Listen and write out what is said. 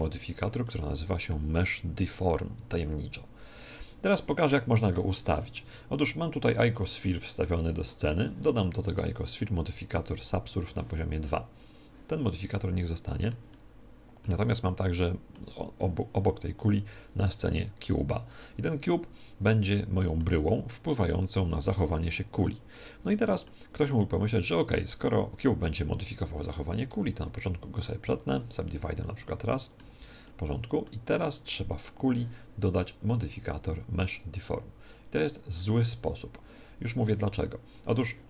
modyfikator, który nazywa się Mesh Deform, tajemniczo. Teraz pokażę, jak można go ustawić. Otóż mam tutaj Icosphere wstawiony do sceny, dodam do tego Icosphere modyfikator Subsurf na poziomie 2. Ten modyfikator niech zostanie. Natomiast mam także obok tej kuli na scenie cube'a. I ten cube będzie moją bryłą wpływającą na zachowanie się kuli. No i teraz ktoś mógł pomyśleć, że ok, skoro cube będzie modyfikował zachowanie kuli, to na początku go sobie przetnę, subdivide na przykład raz, w porządku. I teraz trzeba w kuli dodać modyfikator Mesh Deform. I to jest zły sposób. Już mówię dlaczego. Otóż